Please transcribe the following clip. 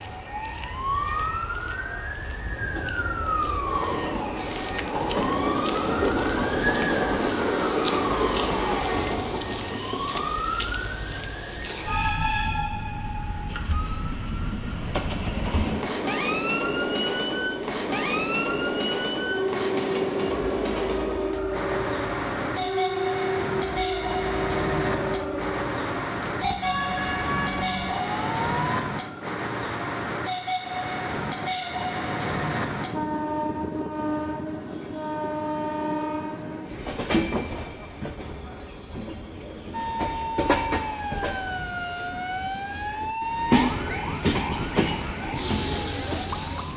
(no speech)